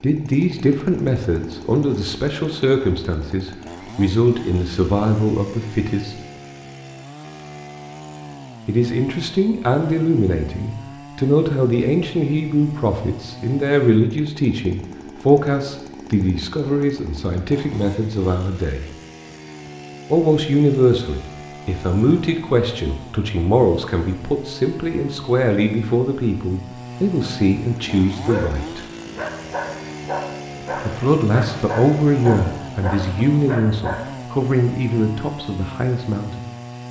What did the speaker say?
Did these different methods, under the special circumstances, result in the survival of the fittest? It is interesting and illuminating to note how the ancient Hebrew prophets, in their religious teaching, forecast the discoveries and scientific methods of our day. Almost universally, if a mooted question touching morals can be put simply and squarely before the people, they will see and choose the right. The flood lasts for over a year and is universal, covering even the tops of the highest mountains.